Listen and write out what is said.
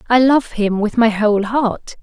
I love him with my whole heart.